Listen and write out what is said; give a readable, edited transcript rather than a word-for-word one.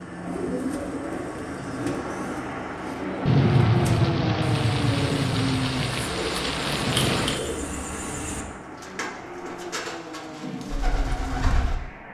(no speech)